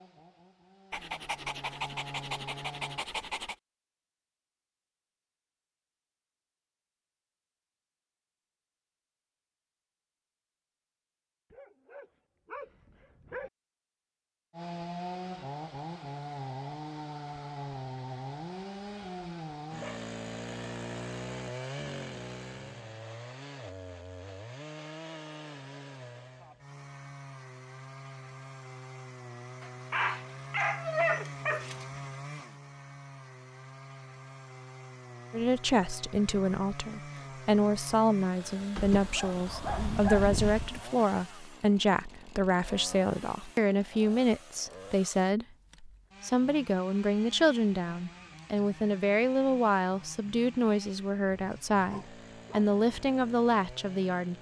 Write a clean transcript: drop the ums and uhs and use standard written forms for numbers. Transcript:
A chest into an altar, and were solemnizing the nuptials of the resurrected Flora and Jack, the raffish sailor dog. "Here in a few minutes," they said. "Somebody go and bring the children down." And within a very little while subdued noises were heard outside, and the lifting of the latch of the yard